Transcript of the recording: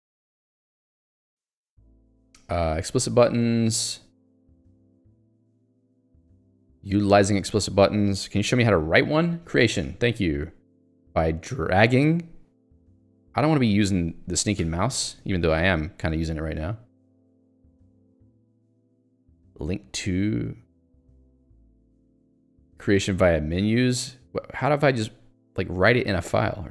Explicit buttons. Utilizing explicit buttons. Can you show me how to write one? Creation. Thank you. By dragging. I don't want to be using the sneaking mouse, even though I am kind of using it right now. Link to creation via menus. How do I just like write it in a file?